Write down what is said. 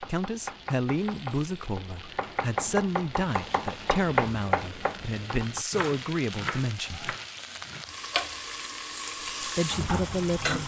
Countess Helene Bezúkhova had suddenly died of that terrible malady it had been so agreeable to mention. Then she put up her lip and